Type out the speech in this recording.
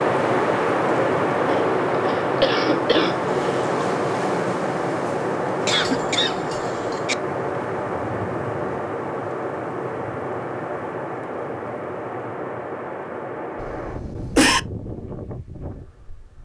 (no speech)